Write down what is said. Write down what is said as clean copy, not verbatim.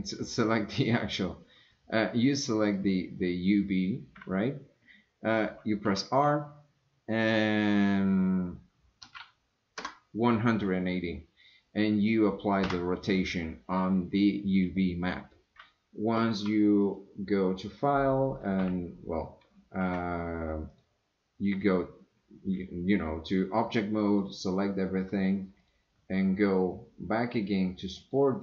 select the actual, you select the UV, right? You press R and 180, and you apply the rotation on the UV map. Once you go to File and you go to Object Mode, select everything, and go back again to Sport